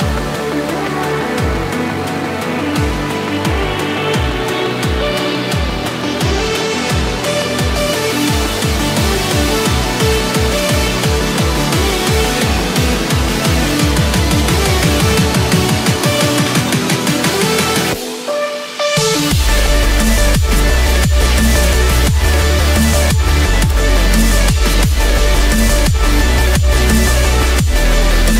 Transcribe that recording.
(no speech)